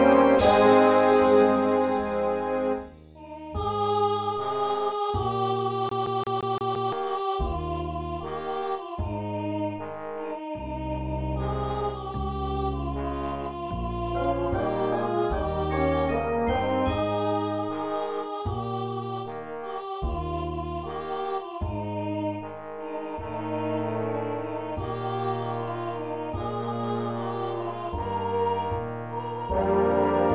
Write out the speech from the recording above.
(no speech)